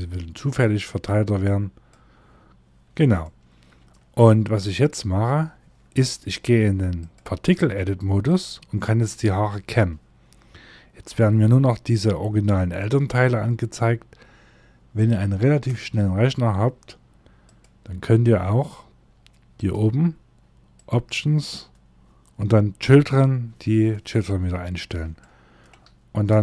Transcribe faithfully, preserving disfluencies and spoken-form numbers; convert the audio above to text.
Sie will zufällig Verteiler werden. Genau. Und was ich jetzt mache, ist, ich gehe in den Partikel-Edit-Modus und kann jetzt die Haare kämmen. Jetzt werden mir nur noch diese originalen Elternteile angezeigt. Wenn ihr einen relativ schnellen Rechner habt, dann könnt ihr auch hier oben Options und dann Children, die Children wieder einstellen. Und dann